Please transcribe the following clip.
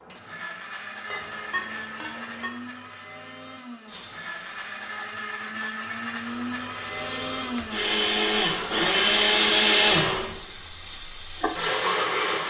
(no speech)